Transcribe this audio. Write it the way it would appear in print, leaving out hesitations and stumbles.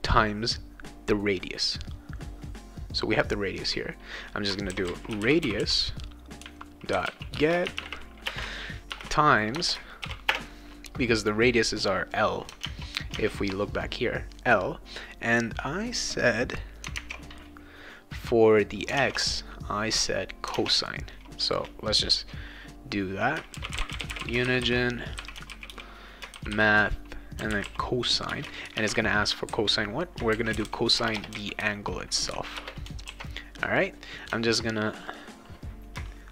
times the radius. So we have the radius here. I'm just gonna do radius dot get times, because the radius is our L. If we look back here, L, and I said for the X, I said cosine. So let's just do that. Unigen math and then cosine, and it's gonna ask for cosine what? We're gonna do cosine the angle itself. Alright, I'm just gonna